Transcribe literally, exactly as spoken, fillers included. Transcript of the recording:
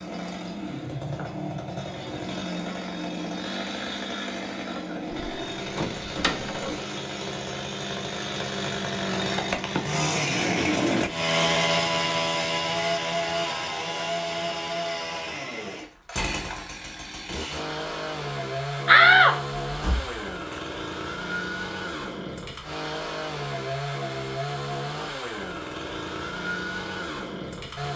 (no speech)